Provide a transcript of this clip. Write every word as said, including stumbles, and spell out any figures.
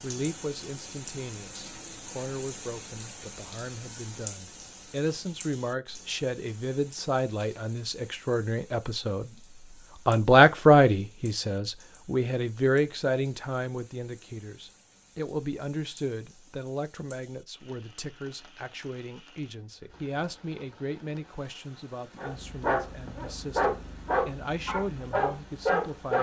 Relief was instantaneous. Corner was broken, but the harm had been done. Edison's remarks shed a vivid sidelight on this extraordinary episode. On Black Friday, he says, we had a very exciting time with the indicators. It will be understood that electromagnets were the ticker's actuating agency. He asked me a great many questions about the instruments and the system, and I showed him how he could simplify